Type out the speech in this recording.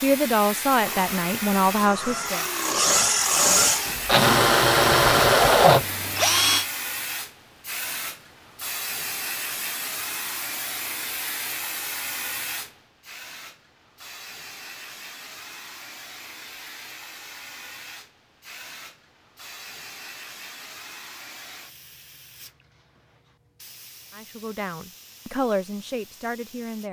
Fear the doll saw it that night when all the house was still. I shall go down. Colors and shapes darted here and there.